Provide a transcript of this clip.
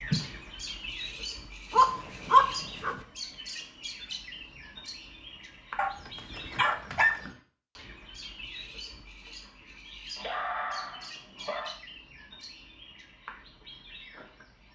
(no speech)